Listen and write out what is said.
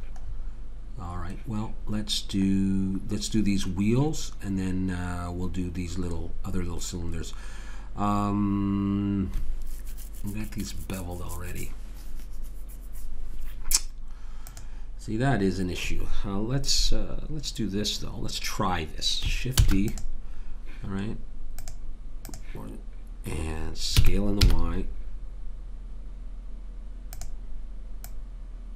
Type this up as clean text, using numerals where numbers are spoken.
All right, well, let's do these wheels, and then we'll do these other little cylinders. We got these beveled already. See, that is an issue. Let's do this though. Let's try this. Shift D. All right, and scale in the Y.